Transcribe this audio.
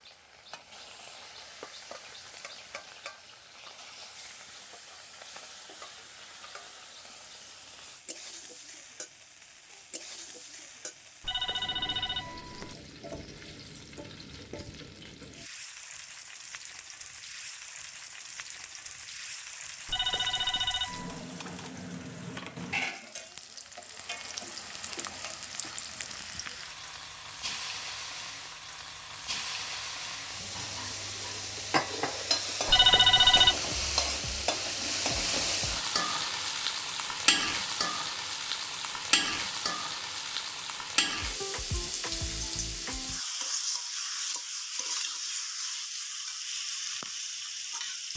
(no speech)